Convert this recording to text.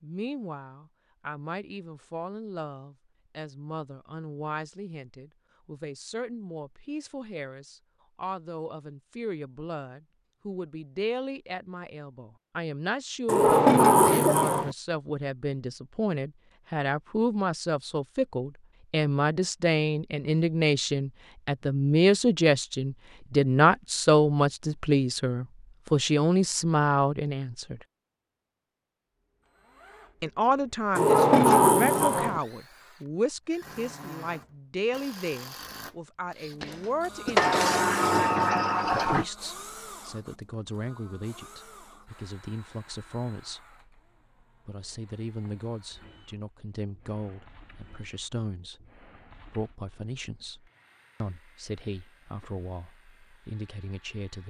Meanwhile, I might even fall in love, as Mother unwisely hinted, with a certain more peaceful heiress, although of inferior blood, who would be daily at my elbow. I am not sure if Mother herself would have been disappointed had I proved myself so fickle, and my disdain and indignation at the mere suggestion did not so much displease her, for she only smiled and answered. And all the time this dreadful coward, risking his life daily there, without a word to anyone. The priests said that the gods are angry with Egypt because of the influx of foreigners. But I see that even the gods do not condemn gold and precious stones brought by Phoenicians. "John," said he, after a while, indicating a chair to the